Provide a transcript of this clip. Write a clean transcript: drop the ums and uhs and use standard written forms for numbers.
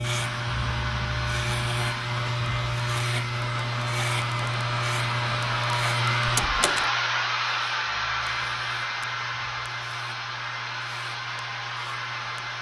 (no speech)